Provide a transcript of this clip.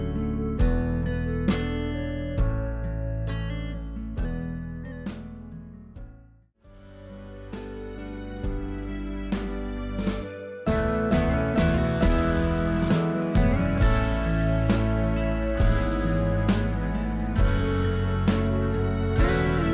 (no speech)